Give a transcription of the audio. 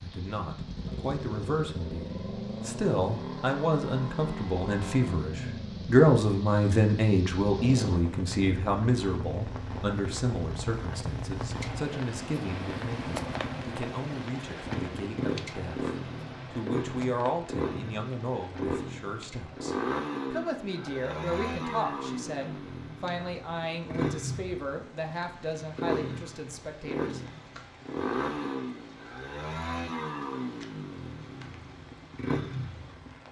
did not. Quite the reverse indeed. Still, I was uncomfortable and feverish. Girls of my then age will easily conceive how miserable, under similar circumstances, such a misgiving would make me. We can only reach it from the gate of death, to which we are all taken, young and old, with sure steps. "Come with me, dear, where we can talk," she said, finally eyeing with disfavor the half-dozen highly interested spectators.